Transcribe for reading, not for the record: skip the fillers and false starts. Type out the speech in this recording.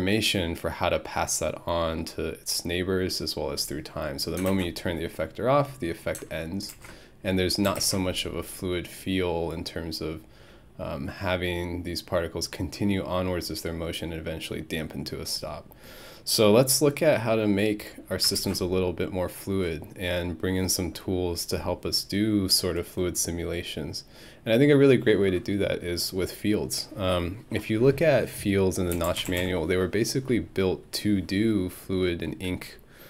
information for how to pass that on to its neighbors as well as through time. So the moment you turn the effector off, the effect ends, and there's not so much of a fluid feel in terms of having these particles continue onwards as their motion and eventually dampen to a stop. So let's look at how to make our systems a little bit more fluid and bring in some tools to help us do sort of fluid simulations. And I think a really great way to do that is with fields. If you look at fields in the Notch manual, they were basically built to do fluid and ink